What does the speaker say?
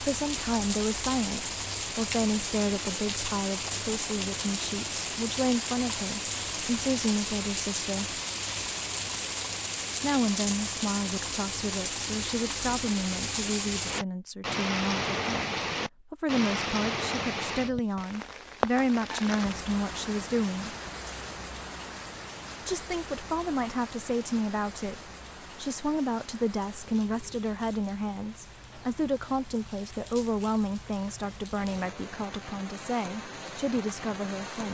For some time there was silence, while Fanny stared at the big pile of closely written sheets which lay in front of her, and Susan looked at her sister. Now and then a smile would cross her lips, or she would stop a moment to reread a sentence or two in awe. But for the most part she kept steadily on, very much in earnest in what she was doing. "Just think what father might have to say to me about it." She swung about to the desk and rested her head in her hands, as though to contemplate the overwhelming things Dr. Burney might be called upon to say, should he discover her offense.